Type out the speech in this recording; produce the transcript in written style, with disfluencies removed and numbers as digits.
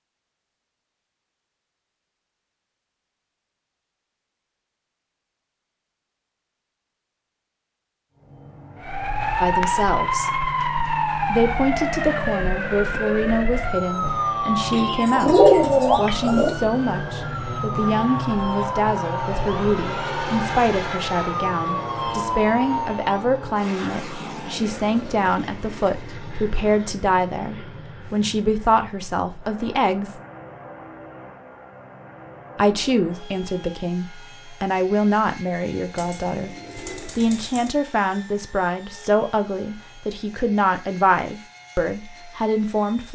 by themselves. They pointed to the corner where Florina was hidden, and she came out, blushing so much that the young king was dazzled with her beauty, in spite of her shabby gown. Despairing of ever climbing it, she sank down at the foot, prepared to die there, when she bethought herself of the eggs. "I choose," answered the king, "and I will not marry your goddaughter." The enchanter found this bride so ugly that he could not advise. Bird had informed